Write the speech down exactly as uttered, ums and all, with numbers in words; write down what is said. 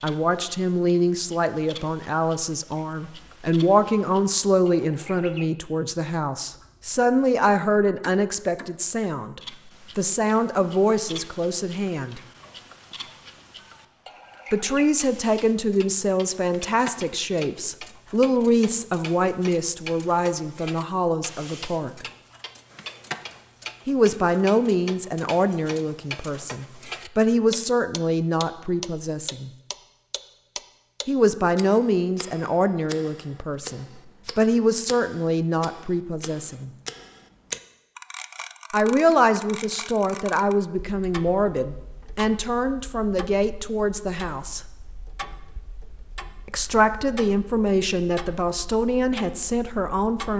I watched him leaning slightly upon Alice's arm and walking on slowly in front of me towards the house. Suddenly I heard an unexpected sound, the sound of voices close at hand. The trees had taken to themselves fantastic shapes. Little wreaths of white mist were rising from the hollows of the park. He was by no means an ordinary-looking person, but he was certainly not prepossessing. He was by no means an ordinary-looking person, but he was certainly not prepossessing. I realized with a start that I was becoming morbid, and turned from the gate towards the house. Extracted the information that the Bostonian had sent her own furniture